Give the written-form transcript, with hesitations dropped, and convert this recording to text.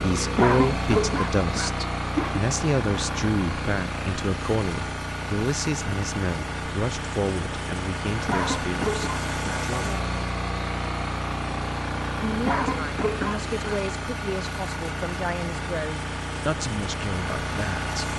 These all hit the dust, and as the others drew back into a corner, Ulysses and his men rushed forward and regained their spears. In the meantime, we must get away as quickly as possible from Diana's Grove. Not so much care about that.